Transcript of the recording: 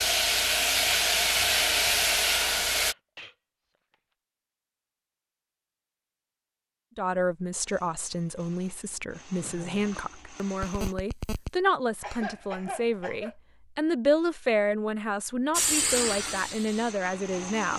Daughter of Mr. Austen's only sister, Mrs. Hancock, were more homely, though not less plentiful and savory, and the bill of fare in one house would not be so like that in another as it is now.